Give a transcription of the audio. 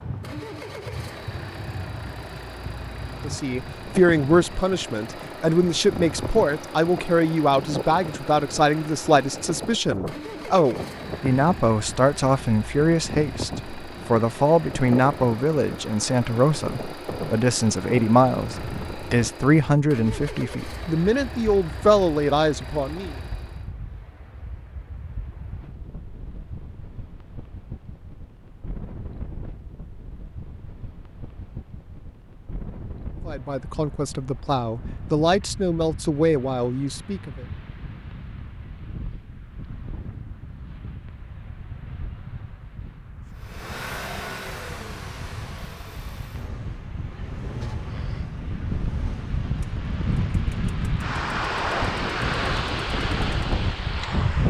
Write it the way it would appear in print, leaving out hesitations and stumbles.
The sea, fearing worse punishment, and when the ship makes port, I will carry you out as baggage without exciting the slightest suspicion. Oh. The Napo starts off in furious haste, for the fall between Napo village and Santa Rosa, a distance of 80 miles, is 350 feet. The minute the old fellow laid eyes upon me, by the conquest of the plow, the light snow melts away while you speak of it.